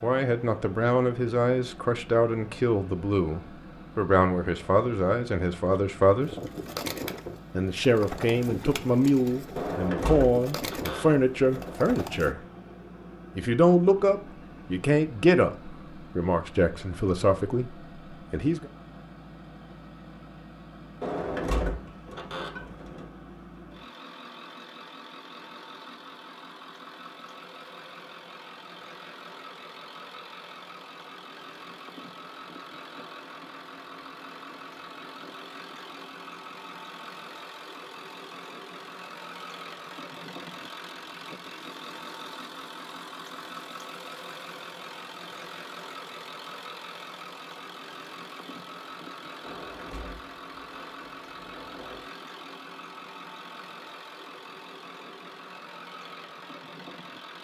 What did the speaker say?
Why had not the brown of his eyes crushed out and killed the blue? For brown were his father's eyes and his father's father's. And the sheriff came and took my mule and the corn, the furniture. Furniture? If you don't look up, you can't get up, remarks Jackson philosophically. And he's...